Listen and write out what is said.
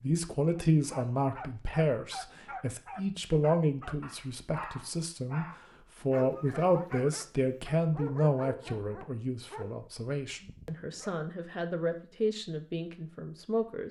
These qualities are marked in pairs, as each belonging to its respective system, for without this, there can be no accurate or useful observation. And her son have had the reputation of being confirmed smokers.